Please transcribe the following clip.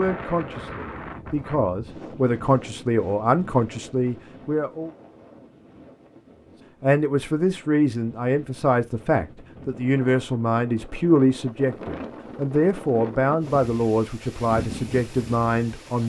consciously, because, whether consciously or unconsciously, we are all... And it was for this reason I emphasized the fact that the universal mind is purely subjective, and therefore bound by the laws which apply to subjective mind on